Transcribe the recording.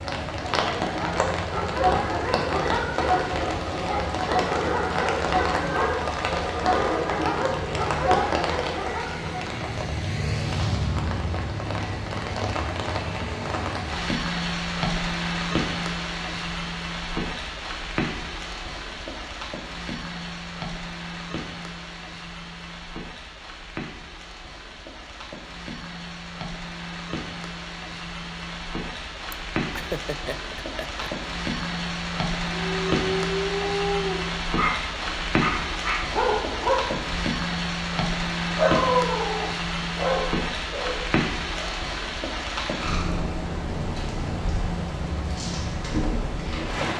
(no speech)